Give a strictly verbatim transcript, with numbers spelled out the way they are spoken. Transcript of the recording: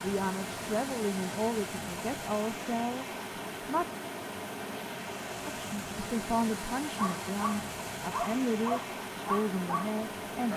We are not traveling in order to forget ourselves, but if they found a punishment gun, upended it, chosen the head, and